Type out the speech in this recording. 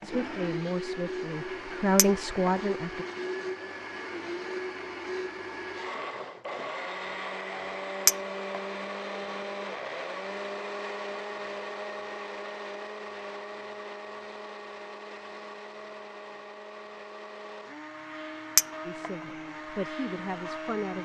Swiftly and more swiftly, crowding squadron after civil, but he would have his fun out of